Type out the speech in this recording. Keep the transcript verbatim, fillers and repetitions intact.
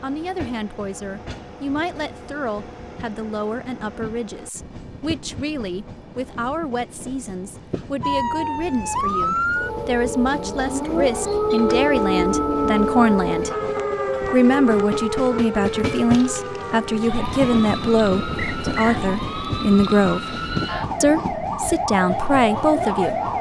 On the other hand, Poyser, you might let Thurl have the lower and upper ridges, which really, with our wet seasons, would be a good riddance for you. There is much less risk in dairyland than cornland. Remember what you told me about your feelings after you had given that blow to Arthur in the grove. Sir, sit down, pray, both of you.